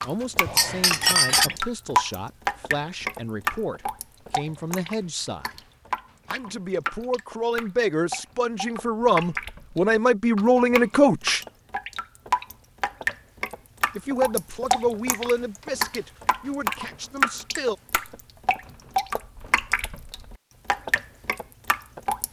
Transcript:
Almost at the same time, a pistol shot, flash, and report came from the hedge side. I'm to be a poor crawling beggar sponging for rum when I might be rolling in a coach. If you had the pluck of a weevil in a biscuit, you would catch them still.